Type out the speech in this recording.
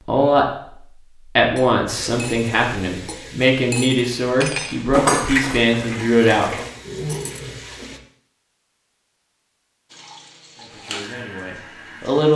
All at once, something happened to me. Making needed sword, he broke the peace bands and drew it out. A little